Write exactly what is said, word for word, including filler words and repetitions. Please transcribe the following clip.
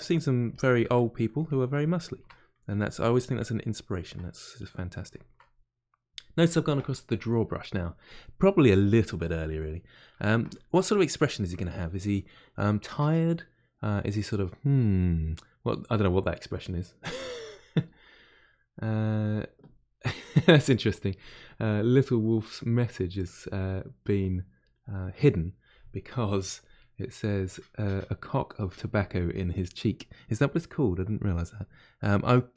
I've seen some very old people who are very muscly, and that's I always think that's an inspiration. That's just fantastic. Notice I've gone across the draw brush now, probably a little bit early really. Um, what sort of expression is he going to have? Is he um, tired? Uh, is he sort of, hmm, well, I don't know what that expression is. uh, that's interesting. Uh, Little Wolf's message has uh, been uh, hidden because it says uh, a cock of tobacco in his cheek. Is that what it's called? I didn't realise that. Um, I